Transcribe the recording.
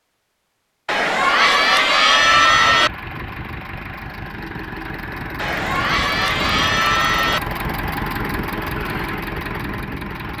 (no speech)